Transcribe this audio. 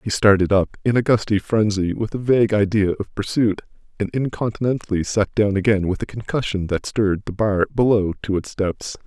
He started up in a gusty frenzy with a vague idea of pursuit, and incontinently sat down again with a concussion that stirred the bar below to its depths.